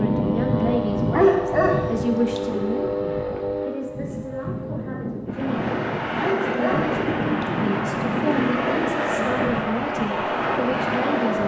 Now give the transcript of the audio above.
to young ladies' ways, as you wish to do. It is this delightful habit of dreaming which belongs to complete weeks to form the best style of writing for which ladies are